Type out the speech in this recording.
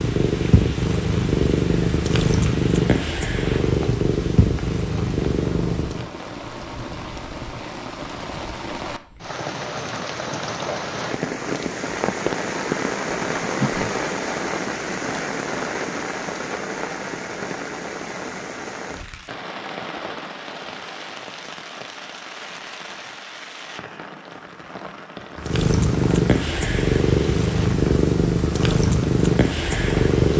(no speech)